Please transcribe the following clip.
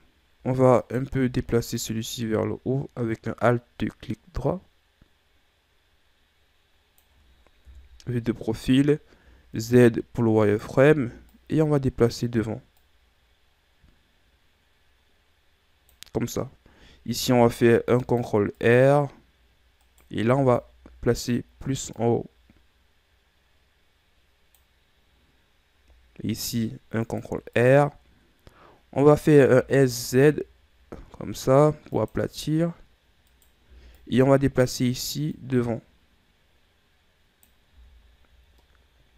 On va un peu déplacer celui-ci vers le haut avec un Alt-clic droit. V de profil, Z pour le wireframe et on va déplacer devant. Comme ça. Ici on va faire un CTRL R et là on va placer plus en haut. Ici un CTRL R. On va faire un SZ comme ça pour aplatir. Et on va déplacer ici devant.